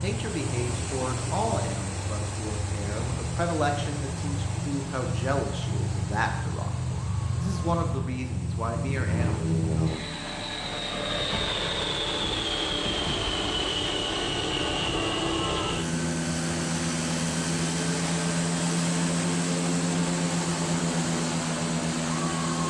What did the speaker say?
Nature behaves toward all animals but toward care with a predilection that seems to prove how jealous she is of that prerogative. This is one of the reasons why mere animals